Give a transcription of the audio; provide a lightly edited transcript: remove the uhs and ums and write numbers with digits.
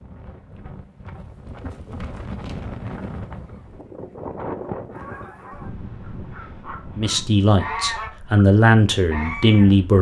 Misty light, and the lantern dimly burns.